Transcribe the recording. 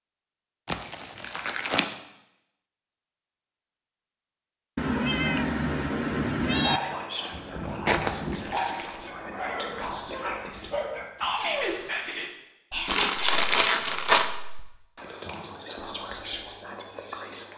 (no speech)